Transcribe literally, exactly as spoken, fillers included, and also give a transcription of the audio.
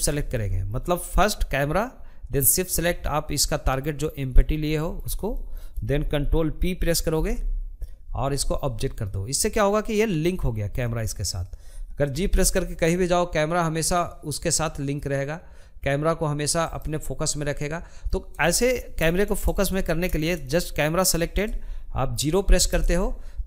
Select करेंगे, मतलब first camera, then shift select, आप इसका टारगेट जो एम्पटी लिए हो उसको, देन कंट्रोल पी प्रेस करोगे और इसको ऑब्जेक्ट कर दो। इससे क्या होगा कि ये लिंक हो गया कैमरा इसके साथ। अगर जी प्रेस करके कहीं भी जाओ, कैमरा हमेशा उसके साथ लिंक रहेगा, कैमरा को हमेशा अपने फोकस में रखेगा। तो ऐसे कैमरे को फोकस में करने के लिए जस्ट कैमरा सेलेक्टेड, आप जीरो प्रेस करते हो